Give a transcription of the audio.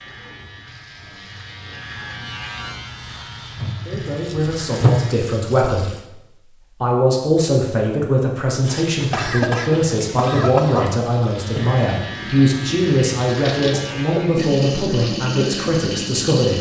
All those with a somewhat different weapon. I was also favoured with a presentation copy of verses by the one writer I most admire, whose genius I reverenced long before the public and its critics discovered it.